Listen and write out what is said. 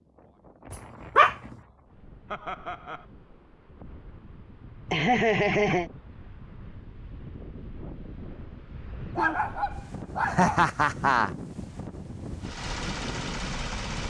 (no speech)